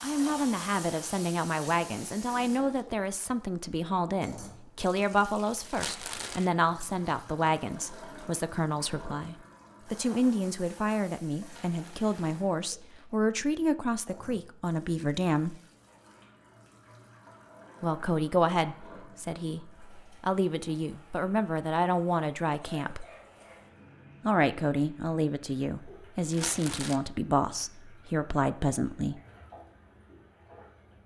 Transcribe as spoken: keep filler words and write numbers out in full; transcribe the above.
I am not in the habit of sending out my wagons until I know that there is something to be hauled in. Kill your buffaloes first, and then I'll send out the wagons, was the colonel's reply. The two Indians who had fired at me and had killed my horse were retreating across the creek on a beaver dam. Well, Cody, go ahead, said he. I'll leave it to you, but remember that I don't want a dry camp. All right, Cody, I'll leave it to you, as you seem to want to be boss, he replied pleasantly.